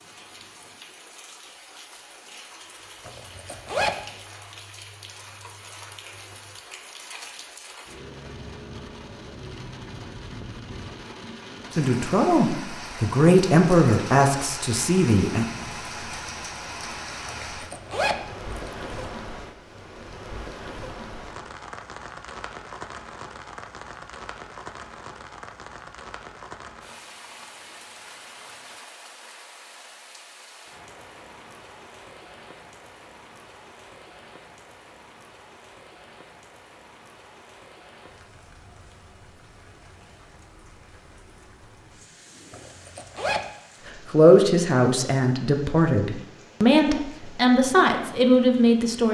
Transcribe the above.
To do trouble. The great emperor asks to see thee and... closed his house and departed. And besides, it would have made the story